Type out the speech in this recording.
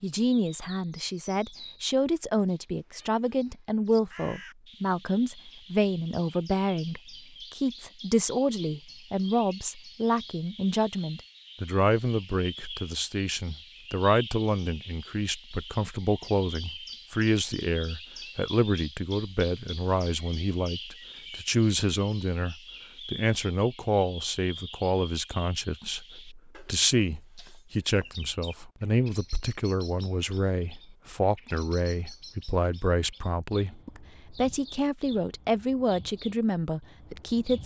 Eugenia's hand, she said, showed its owner to be extravagant and wilful, Malcolm's vain and overbearing, Keith's disorderly, and Rob's lacking in judgment. The drive and the break to the station, the ride to London in creased but comfortable clothing, free as the air, at liberty to go to bed and rise when he liked, to choose his own dinner, to answer no call save the call of his conscience, to see, he checked himself. The name of the particular one was Ray. Faulkner Ray, replied Bryce promptly. Betty carefully wrote every word she could remember that Keith had